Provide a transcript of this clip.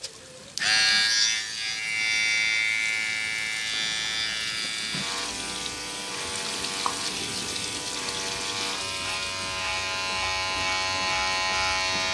(no speech)